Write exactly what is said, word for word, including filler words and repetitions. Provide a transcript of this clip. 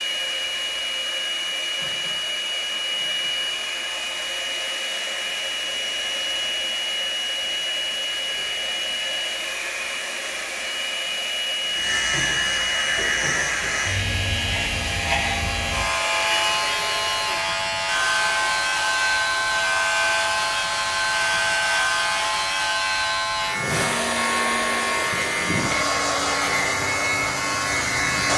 (no speech)